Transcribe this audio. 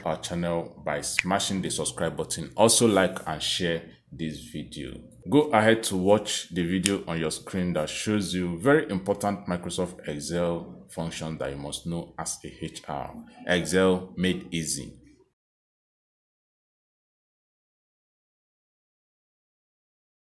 our channel by smashing the subscribe button. Also like and share this video. Go ahead to watch the video on your screen that shows you very important Microsoft Excel function that you must know as a HR. Excel made easy.